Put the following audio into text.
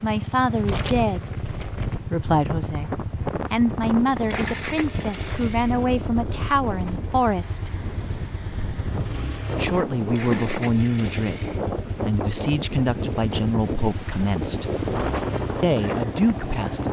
"My father is dead," replied José, "and my mother is a princess who ran away from a tower in the forest." Shortly we were before New Madrid, and the siege conducted by General Pope commenced. One day a duke passed